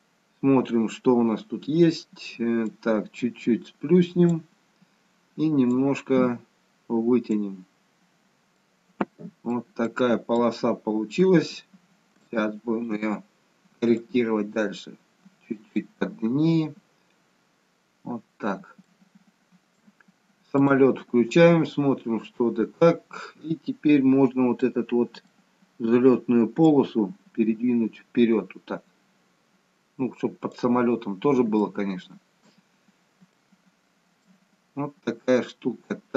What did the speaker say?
Смотрим, что у нас тут есть. Так, чуть-чуть сплюснем и немножко вытянем. Вот такая полоса получилась. Сейчас будем ее корректировать дальше. Чуть-чуть подлиннее. Вот так. Самолет включаем, смотрим, что да как. И теперь можно вот этот вот взлетную полосу передвинуть вперед. Вот так. Ну, чтобы под самолетом тоже было, конечно. Вот такая штука.